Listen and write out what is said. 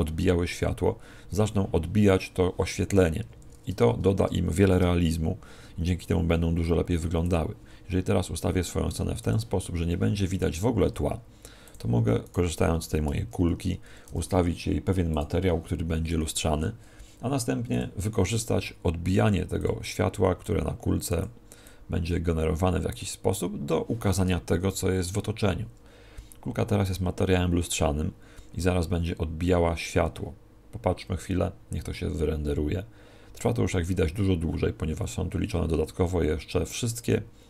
odbijały światło, zaczną odbijać to oświetlenie i to doda im wiele realizmu i dzięki temu będą dużo lepiej wyglądały. Jeżeli teraz ustawię swoją scenę w ten sposób, że nie będzie widać w ogóle tła, to mogę, korzystając z tej mojej kulki, ustawić jej pewien materiał, który będzie lustrzany, a następnie wykorzystać odbijanie tego światła, które na kulce będzie generowane w jakiś sposób do ukazania tego, co jest w otoczeniu. Kulka teraz jest materiałem lustrzanym i zaraz będzie odbijała światło. Popatrzmy chwilę, niech to się wyrenderuje. Trwa to już, jak widać, dużo dłużej, ponieważ są tu liczone dodatkowo jeszcze wszystkie